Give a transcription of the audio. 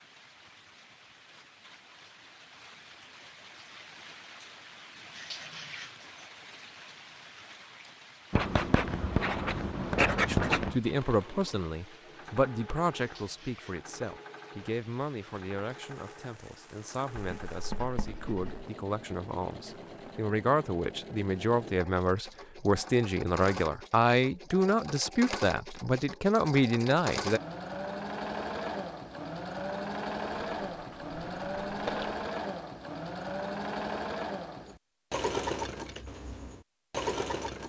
I should talk to the emperor personally, but the project will speak for itself. He gave money for the erection of temples and supplemented as far as he could the collection of alms, in regard to which the majority of members were stingy and irregular. I do not dispute that, but it cannot be denied that